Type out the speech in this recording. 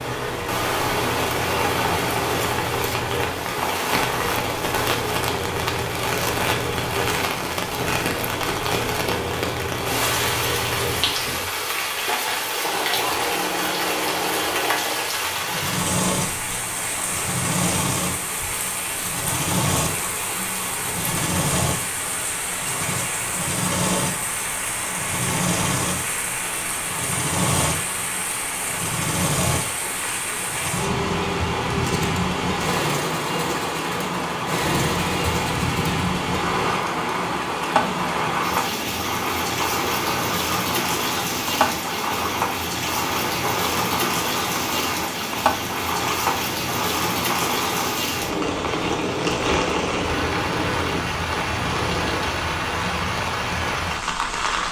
(no speech)